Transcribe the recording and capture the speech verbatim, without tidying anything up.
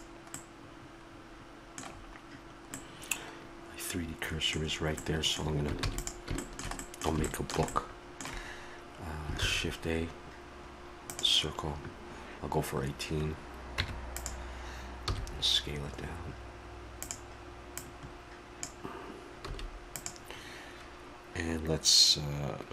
My three D cursor is right there, so I'm gonna I'll make a book. Uh, Shift A, circle. I'll go for eighteen. And scale it down. And let's uh,